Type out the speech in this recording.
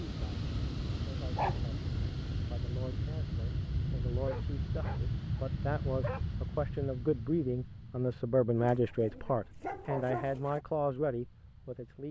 by the Lord Chancellor, or the Lord Chief Justice, but that was a question of good breeding on the suburban magistrate's part, and I had my clause ready with its